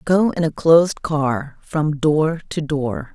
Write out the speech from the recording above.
Go in a closed car from door to door.